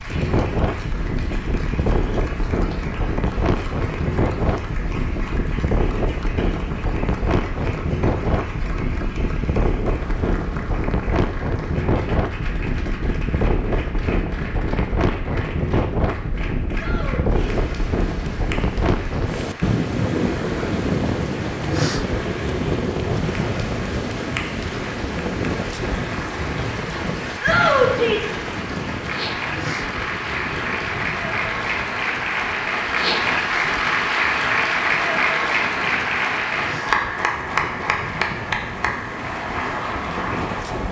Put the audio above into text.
(no speech)